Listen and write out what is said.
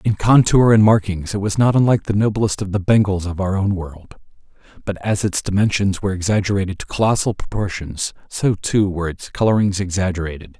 In contour and markings, it was not unlike the noblest of the Bengals of our own world. But as its dimensions were exaggerated to colossal proportions, so too were its colorings exaggerated.